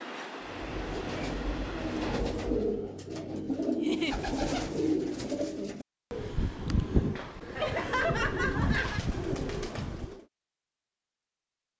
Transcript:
(no speech)